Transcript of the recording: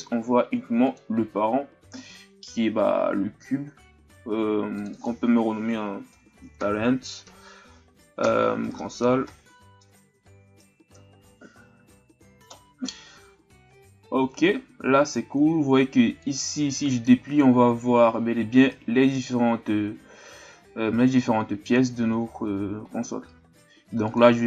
on voit uniquement le parent qui est le cube qu'on peut me renommer un talent console. Ok, là c'est cool. Vous voyez que ici si je déplie, on va voir bel et bien les différentes pièces de notre console. Donc là je